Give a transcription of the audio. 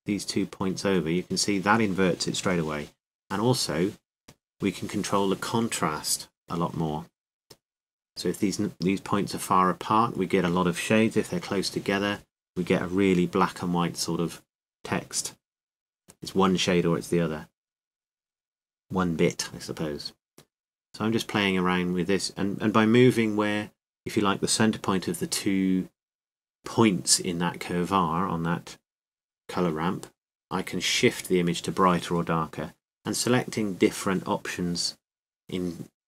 these 2 points over, you can see that inverts it straight away. And also we can control the contrast a lot more. So if these points are far apart, we get a lot of shades. If they're close together, we get a really black and white sort of text. It's one shade or it's the other. One bit, I suppose. So I'm just playing around with this, and by moving where, if you like, the center point of the 2 points in that curve are on that color ramp, I can shift the image to brighter or darker, and selecting different options in